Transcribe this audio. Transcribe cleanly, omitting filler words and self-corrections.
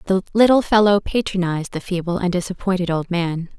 The little fellow patronized the feeble and disappointed old man.